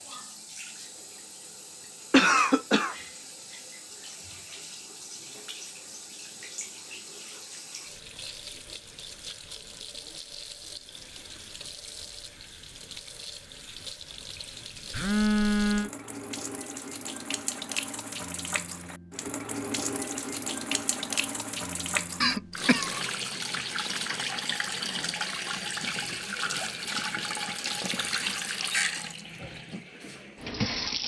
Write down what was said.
(no speech)